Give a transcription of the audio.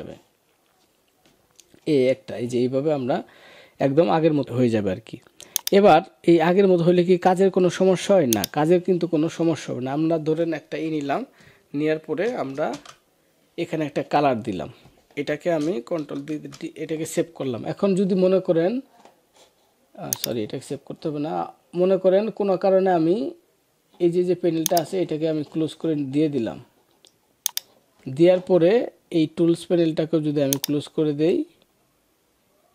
যাবে এই একটা, এই যে এইভাবে আমরা একদম আগের মতো হয়ে যাবে আর কি। এবার এই আগের মতো হলে কি কাজের কোনো সমস্যা হয় না? কাজের কিন্তু কোনো সমস্যা হবে না। আমরা ধরেন একটা নিলাম, নেওয়ার পরে আমরা এখানে একটা কালার দিলাম, এটাকে আমি কন্ট্রোল দিয়ে এটাকে সেভ করলাম। এখন যদি মনে করেন এটাকে সেভ করতে হবে না, মনে করেন কোনো কারণে আমি এই যে প্যানেলটা আছে এটাকে আমি ক্লোজ করে দিয়ে দিলাম, দেওয়ার পরে এই টুলস প্যানেলটাকেও যদি আমি ক্লোজ করে দেই,